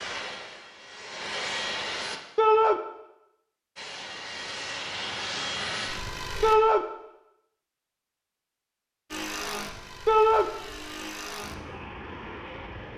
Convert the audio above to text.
(no speech)